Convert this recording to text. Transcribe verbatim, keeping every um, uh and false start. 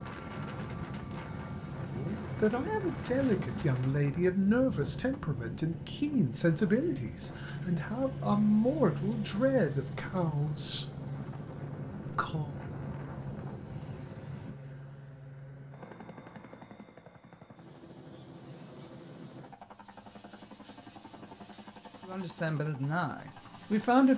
That I am a delicate young lady of nervous temperament and keen sensibilities, and have a mortal dread of cows. Call. To understand better than I, we found a